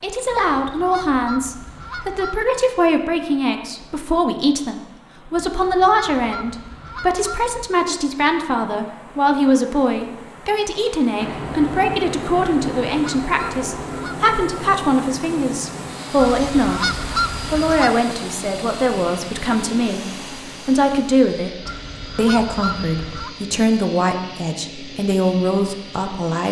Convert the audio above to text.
It is allowed on all hands that the primitive way of breaking eggs before we eat them was upon the larger end, but His present Majesty's grandfather, while he was a boy, going to eat an egg and breaking it according to the ancient practice, happened to cut one of his fingers. Or if not, the lawyer I went to said what there was would come to me, and I could do with it. They had conquered. He turned the white edge, and they all rose up alive